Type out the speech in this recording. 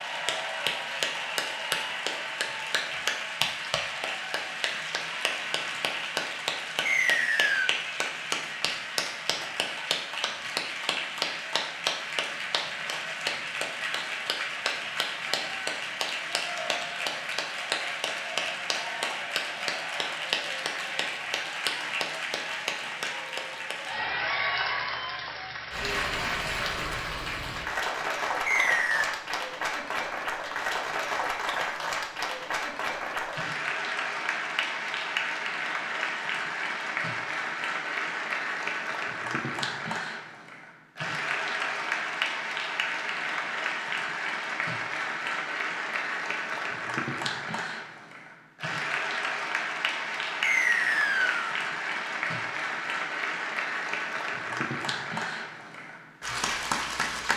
(no speech)